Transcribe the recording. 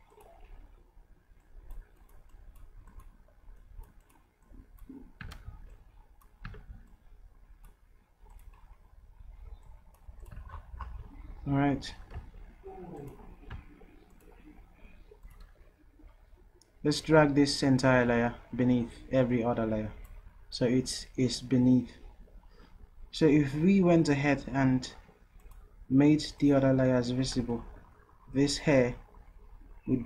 All right. Let's drag this entire layer beneath every other layer, so it is beneath. So if we went ahead and made the other layers visible, this hair